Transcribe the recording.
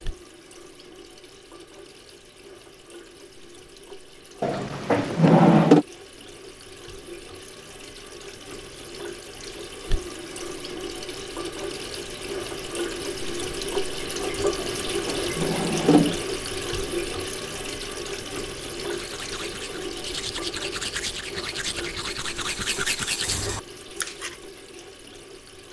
(no speech)